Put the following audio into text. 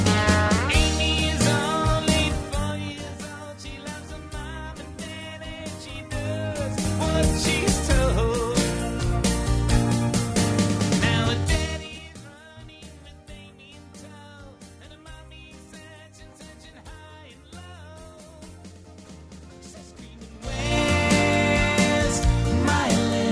(no speech)